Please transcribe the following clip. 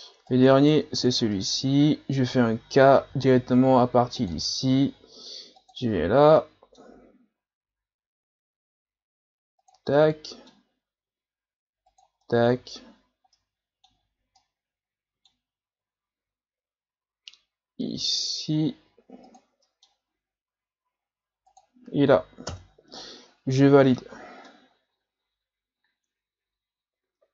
Le dernier, c'est celui-ci. Je fais un K directement à partir d'ici. Je vais là. Tac. Tac. Ici. Et là. Je valide.